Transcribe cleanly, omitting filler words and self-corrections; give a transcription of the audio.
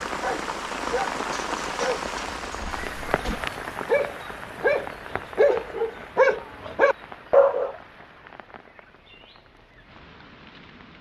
(no speech)